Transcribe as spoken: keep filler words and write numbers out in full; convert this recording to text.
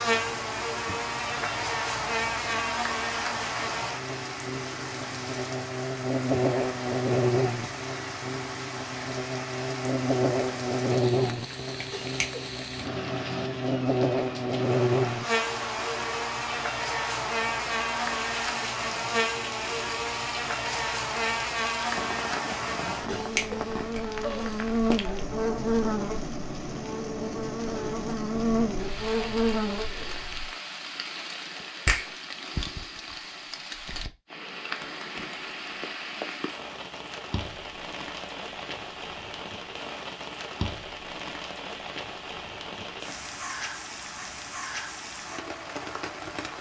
(no speech)